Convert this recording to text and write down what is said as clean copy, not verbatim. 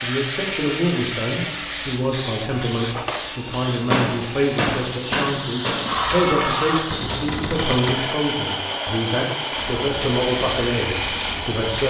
You accept your normal stone, who was by temperament the kind of man who favours desperate chances, goes up to Fate and seizes the coin with coldly. These acts were best of moral buccaneers, who had